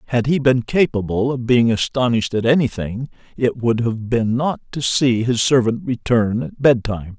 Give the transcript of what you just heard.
Had he been capable of being astonished at anything, it would have been not to see his servant return at bedtime.